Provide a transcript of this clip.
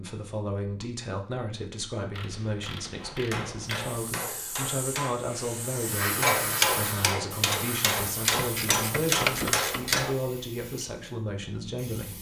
for the following detailed narrative describing his emotions and experiences in childhood, which I regard as of very great relevance, not only as a contribution to the psychology and conversions, but to the embryology of the sexual emotions generally.